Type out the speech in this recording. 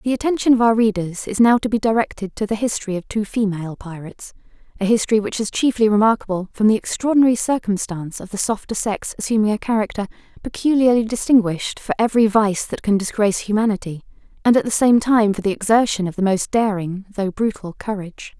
The attention of our readers is now to be directed to the history of 2 female pirates, a history which is chiefly remarkable from the extraordinary circumstance of the softer sex assuming a character peculiarly distinguished for every vice that can disgrace humanity, and at the same time for the exertion of the most daring, though brutal, courage.